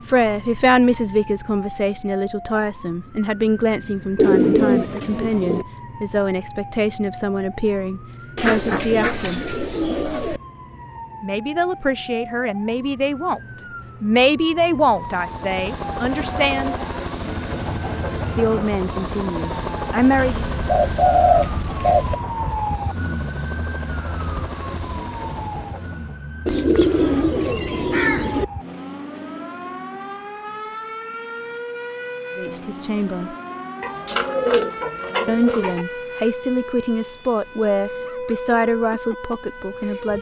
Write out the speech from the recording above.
Frere, who found Mrs. Vickers' conversation a little tiresome, and had been glancing from time to time at the companion, as though in expectation of someone appearing, noticed the action. Maybe they'll appreciate her, and maybe they won't. Maybe they won't, I say. Understand? The old man continued. I'm married. Reached his chamber. Known to them, hastily quitting a spot where, beside a rifled pocketbook and a blood